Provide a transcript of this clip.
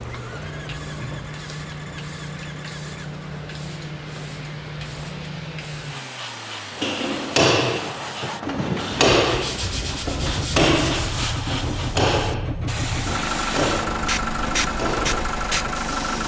(no speech)